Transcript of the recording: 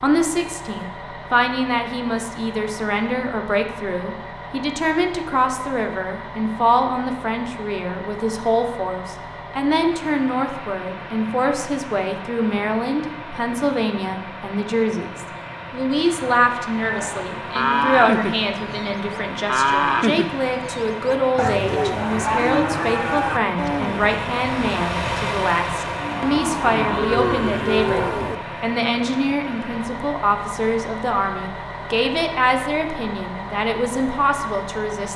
On the 16th, finding that he must either surrender or break through, he determined to cross the river and fall on the French rear with his whole force, and then turn northward and force his way through Maryland, Pennsylvania, and the Jerseys. Louise laughed nervously and threw out her hands with an indifferent gesture. Jake lived to a good old age and was Harold's faithful friend and right-hand man to the last. Army's fire reopened at daybreak, and the engineer and principal officers of the army gave it as their opinion that it was impossible to resist